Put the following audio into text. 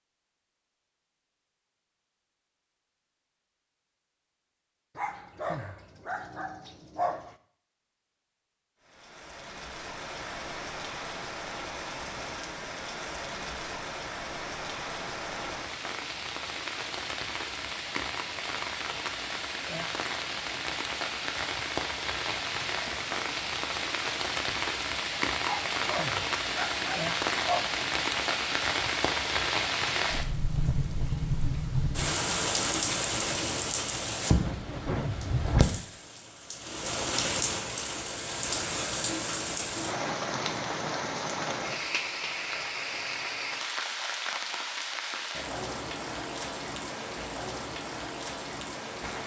(no speech)